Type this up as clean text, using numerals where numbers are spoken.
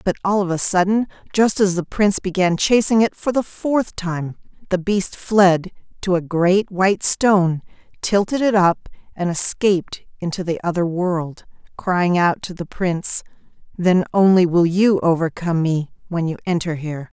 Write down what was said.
But all of a sudden, just as the prince began chasing it for the 4th time, the beast fled to a great white stone, tilted it up, and escaped into the other world, crying out to the prince, "Then only will you overcome me when you enter here."